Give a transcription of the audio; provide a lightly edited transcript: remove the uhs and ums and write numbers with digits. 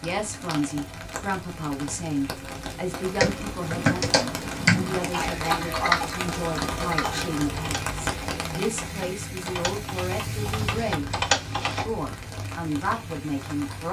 Yes, Franzi, Grandpapa was saying, as the young people had left them, and the others had wandered off to enjoy the quiet, shady paths. This place was the old Florette de Rouvray, or, and that would make him